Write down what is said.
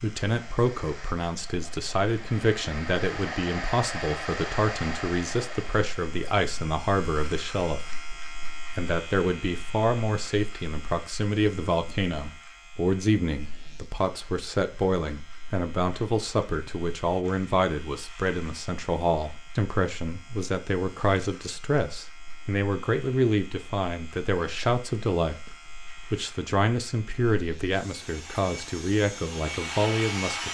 Lieutenant Procope pronounced his decided conviction that it would be impossible for the tartan to resist the pressure of the ice in the harbor of the Shelif, and that there would be far more safety in the proximity of the volcano. Towards evening, the pots were set boiling, and a bountiful supper to which all were invited was spread in the central hall. The impression was that they were cries of distress, and they were greatly relieved to find that there were shouts of delight, which the dryness and purity of the atmosphere caused to re-echo like a volley of musketry.